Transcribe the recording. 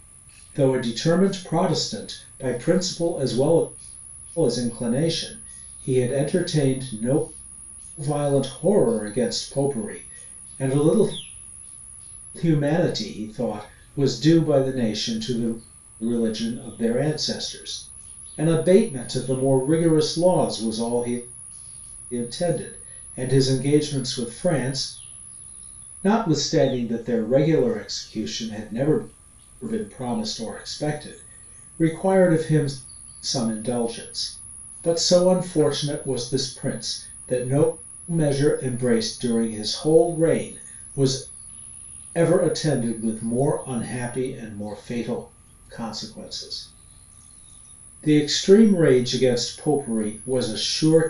Though a determined Protestant by principle as well as inclination, he had entertained no violent horror against popery, and a little humanity, he thought, was due by the nation to the religion of their ancestors. An abatement of the more rigorous laws was all he intended, and his engagements with France, notwithstanding that their regular execution had never been promised or expected, required of him some indulgence. But so unfortunate was this prince, that no measure embraced during his whole reign was ever attended with more unhappy and more fatal consequences. The extreme rage against popery was a sure